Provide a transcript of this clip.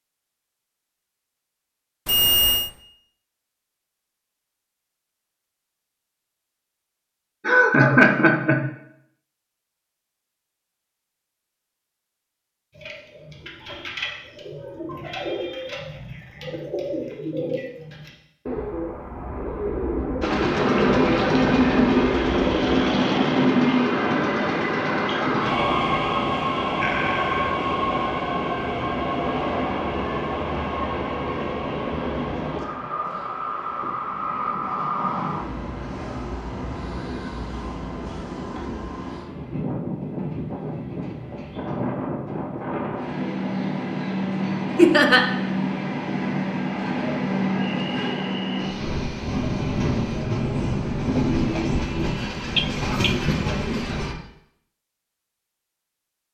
(no speech)